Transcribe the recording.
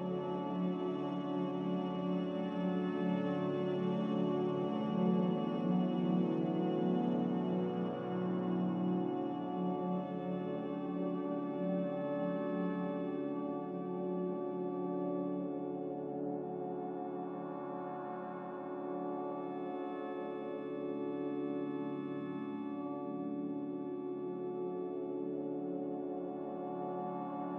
(no speech)